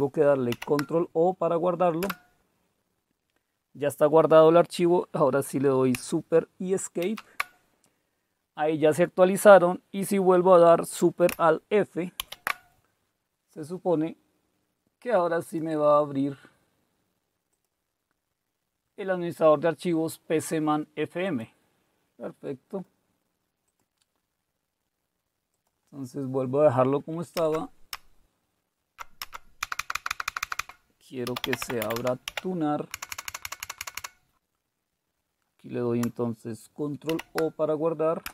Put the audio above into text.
Tengo que darle control O para guardarlo. Ya está guardado el archivo. Ahora sí le doy Super y Escape. Ahí ya se actualizaron. Y si vuelvo a dar Super al F, se supone que ahora sí me va a abrir el administrador de archivos PCman FM. Perfecto. Entonces vuelvo a dejarlo como estaba. Quiero que se abra Tunar. Aquí le doy entonces control O para guardar.